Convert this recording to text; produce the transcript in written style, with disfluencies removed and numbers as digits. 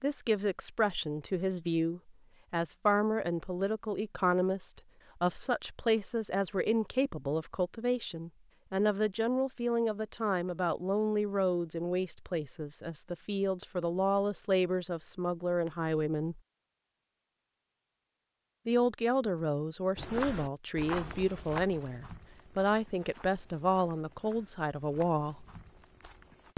This gives expression to his view, as farmer and political economist, of such places as were incapable of cultivation, and of the general feeling of the time about lonely roads and waste places as the fields for the lawless labors of smuggler and highwayman. The old Guelder Rose or snowball tree is beautiful anywhere, but I think it best of all on the cold side of a wall.